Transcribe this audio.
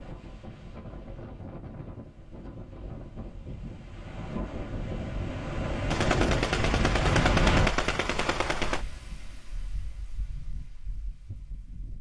(no speech)